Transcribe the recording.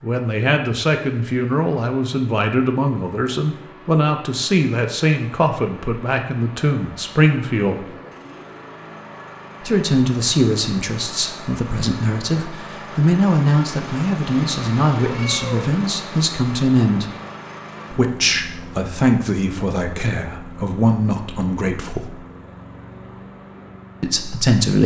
When they had the second funeral, I was invited, among others, and went out to see that same coffin put back in the tomb in Springfield. To return to the serious interests of the present narrative, we may now announce that my evidence as an eyewitness of events has come to an end. Which I thank thee for thy care of one not ungrateful. Attentively.